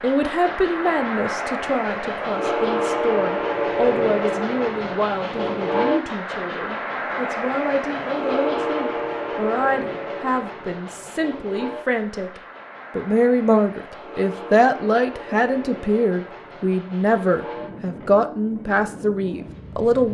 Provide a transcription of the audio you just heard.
It would have been madness to try to cross any storm, although I was nearly wild thinking of you two children. It's well I didn't know the whole truth, or I'd have been simply frantic. But Mary Margaret, if that light hadn't appeared, we'd never have gotten past the reef. A little